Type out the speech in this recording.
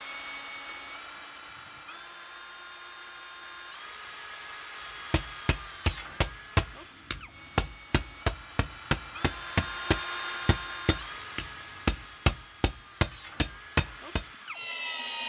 (no speech)